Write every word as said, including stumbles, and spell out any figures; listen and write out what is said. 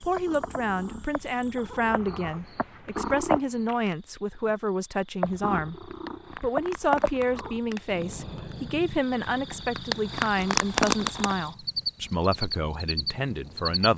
Before he looked round, Prince Andrew frowned again, expressing his annoyance with whoever was touching his arm. But when he saw Pierre's beaming face, he gave him an unexpectedly kind and pleasant smile. Malefico had intended for another